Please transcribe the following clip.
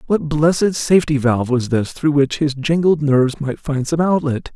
What blessed safety valve was this through which his jangled nerves might find some outlet?